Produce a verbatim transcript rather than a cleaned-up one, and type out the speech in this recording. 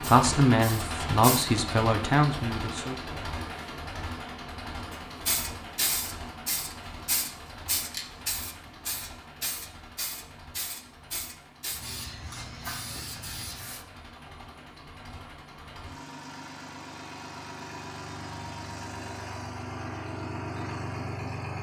Thus the man loves his fellow townsmen with a sort of